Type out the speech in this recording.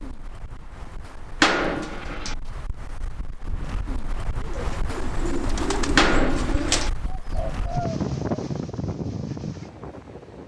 (no speech)